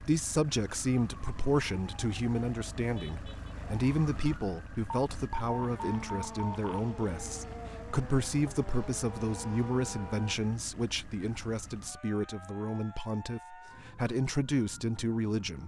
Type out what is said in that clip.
These subjects seemed proportioned to human understanding, and even the people who felt the power of interest in their own breasts could perceive the purpose of those numerous inventions which the interested spirit of the Roman pontiff had introduced into religion.